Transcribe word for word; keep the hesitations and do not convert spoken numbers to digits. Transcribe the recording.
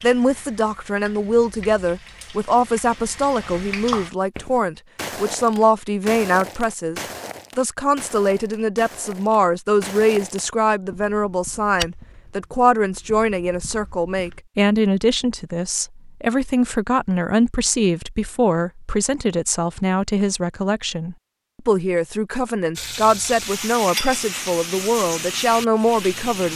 Then with the doctrine and the will together, with office apostolical he moved like torrent, which some lofty vein outpresses. Thus constellated in the depths of Mars, those rays describe the venerable sign that quadrants joining in a circle make. And in addition to this, everything forgotten or unperceived before presented itself now to his recollection. Here, through covenant, God set with Noah presageful of the world that shall no more be covered